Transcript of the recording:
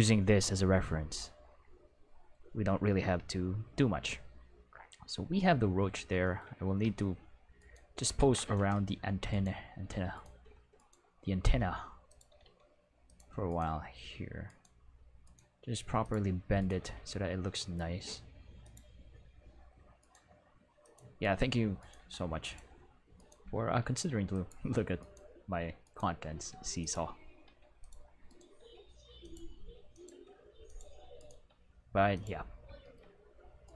using this as a reference, we don't really have to do much. So we have the roach there. I will need to just post around the antenna for a while here. Just properly bend it so that it looks nice. Yeah, thank you so much for considering to look at my contents, Seesaw. But yeah,